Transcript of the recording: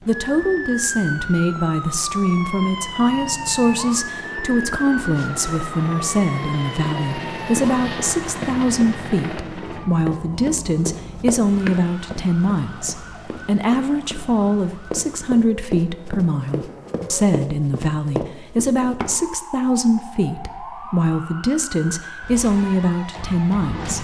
The total descent made by the stream from its highest sources to its confluence with the Merced in the valley is about 6,000 feet, while the distance is only about 10 miles, an average fall of 600 feet per mile. Merced in the valley is about 6,000 feet, while the distance is only about 10 miles.